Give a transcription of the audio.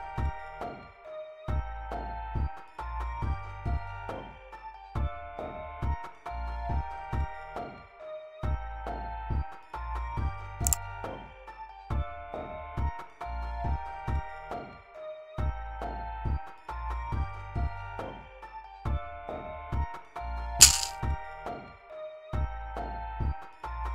(no speech)